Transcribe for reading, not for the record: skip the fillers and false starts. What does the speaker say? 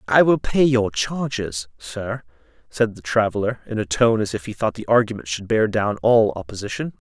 "I will pay your charges, sir," said the traveller, in a tone as if he thought the argument should bear down all opposition.